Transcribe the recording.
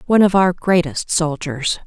one of our greatest soldiers.